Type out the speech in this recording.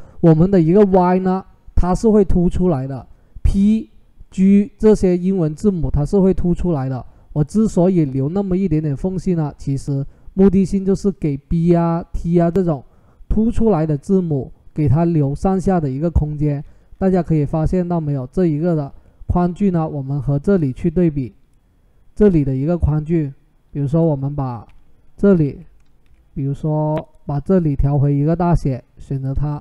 我们的一个 Y 呢，它是会凸出来的 ，P、G 这些英文字母它是会凸出来的。我之所以留那么一点点缝隙呢，其实目的性就是给 B 啊、T 啊这种凸出来的字母给它留上下的一个空间。大家可以发现到没有，这一个的宽距呢，我们和这里去对比，这里的一个宽距，比如说我们把这里，比如说把这里调回一个大写，选择它，